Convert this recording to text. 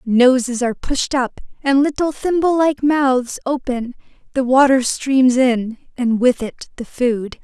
Noses are pushed up, and little thimble-like mouths open. The water streams in, and with it the food.